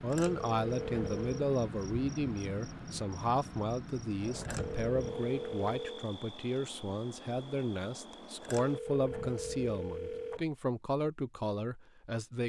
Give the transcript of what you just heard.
On an islet in the middle of a reedy mere, some half-mile to the east, a pair of great white trumpeter swans had their nest, scornful of concealment, looking from color to color as they